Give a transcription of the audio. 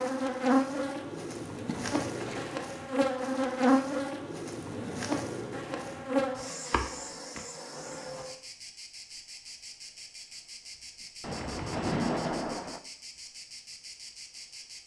(no speech)